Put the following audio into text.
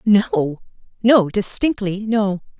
No, distinctly no.